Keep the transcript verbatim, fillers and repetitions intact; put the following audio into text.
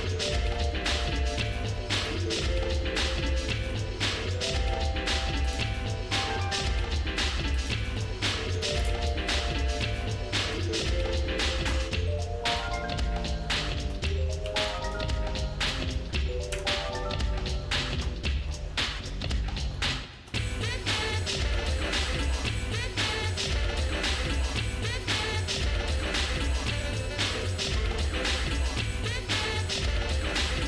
(no speech)